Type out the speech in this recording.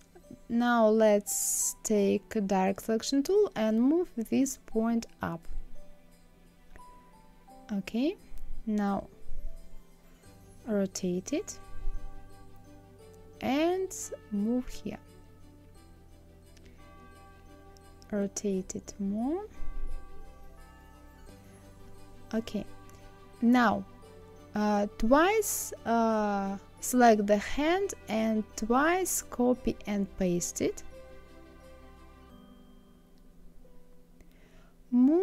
Now let's take a direct selection tool and move this point up. Okay, now rotate it and move here. Rotate it more. Okay, now twice select the hand and twice copy and paste it. Move